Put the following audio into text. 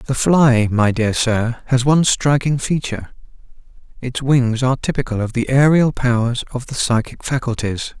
The fly, my dear sir, has one striking feature. Its wings are typical of the aerial powers of the psychic faculties.